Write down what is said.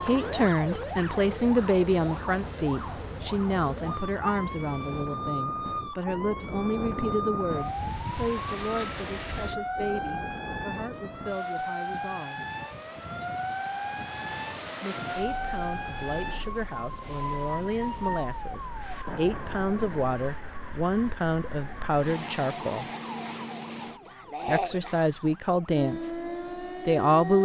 Kate turned, and placing the baby on the front seat, she knelt and put her arms around the little thing, but her lips only repeated the words, "Praise the Lord for this precious baby." Her heart was filled with high resolve. Mix 8 pounds of light sugar house or New Orleans molasses, 8 pounds of water, 1 pound of powdered charcoal. Exercise we call dance. They all believe